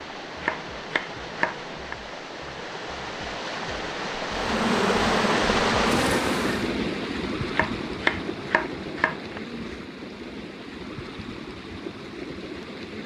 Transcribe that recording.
(no speech)